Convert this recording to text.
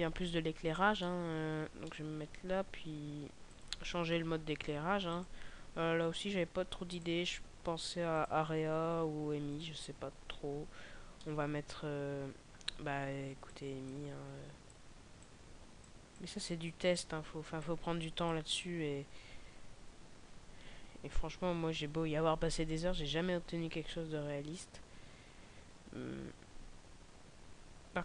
En plus de l'éclairage, hein, donc je vais me mettre là, puis changer le mode d'éclairage. Hein. Là aussi, j'avais pas trop d'idées. Je pensais à Area ou Emi, je sais pas trop. On va mettre, bah écoutez, Emi. Hein, mais ça c'est du test. Hein, faut prendre du temps là-dessus et franchement, moi j'ai beau y avoir passé des heures, j'ai jamais obtenu quelque chose de réaliste.